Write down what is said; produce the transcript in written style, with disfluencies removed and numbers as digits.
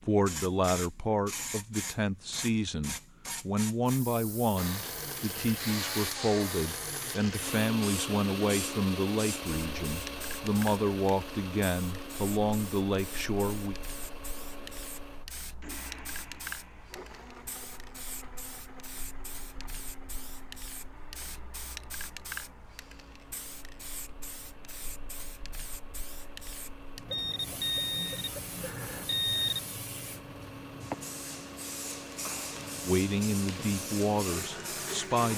toward the latter part of the 10th season, when one by one the teepees were folded and the families went away from the lake region, the mother walked again along the lake shore. Wading in the deep waters, spied